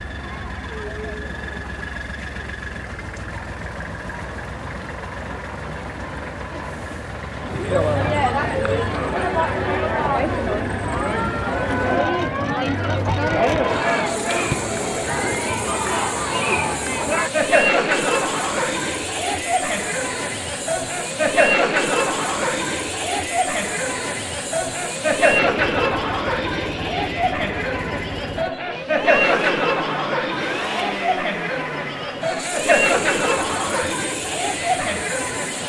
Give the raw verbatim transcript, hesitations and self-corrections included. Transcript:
(no speech)